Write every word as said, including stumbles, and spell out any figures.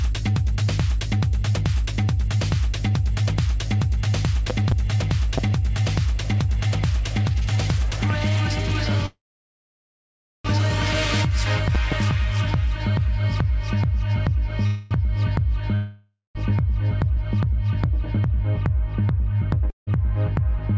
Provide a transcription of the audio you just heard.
(no speech)